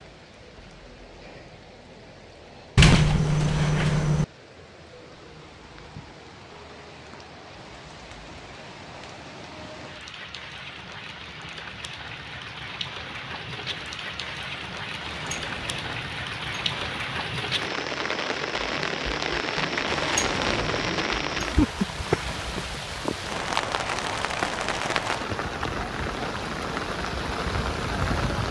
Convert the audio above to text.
(no speech)